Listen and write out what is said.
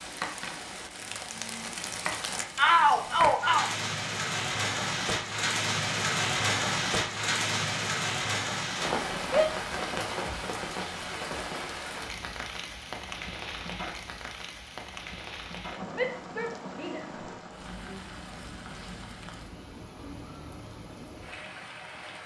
Ow! Ow! Ow!